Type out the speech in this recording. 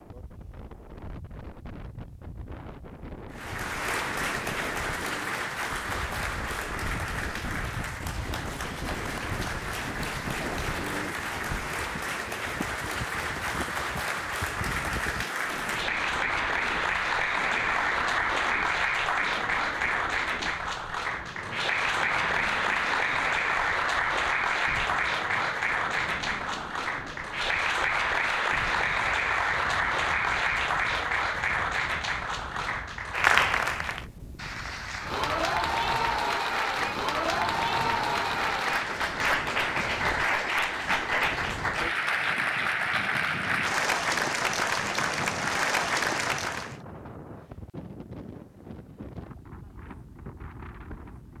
(no speech)